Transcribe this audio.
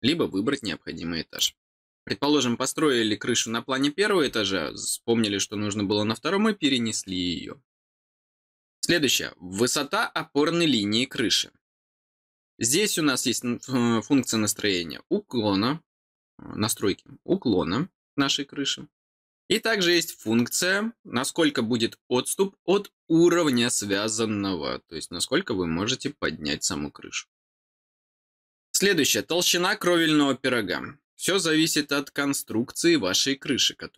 либо выбрать необходимый этаж. Предположим, построили крышу на плане первого этажа, вспомнили, что нужно было на втором и перенесли ее. Следующее. Высота опорной линии крыши. Здесь у нас есть функция настроения уклона, настройки уклона нашей крыши. И также есть функция, насколько будет отступ от уровня связанного, то есть насколько вы можете поднять саму крышу. Следующее. Толщина кровельного пирога. Все зависит от конструкции вашей крыши,